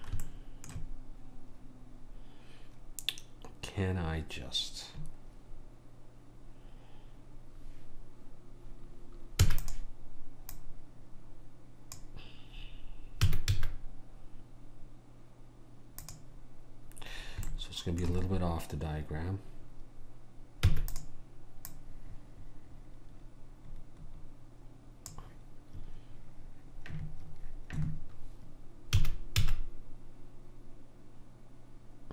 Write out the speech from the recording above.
Can I just... So it's going to be a little bit off the diagram.